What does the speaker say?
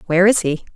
Where is he?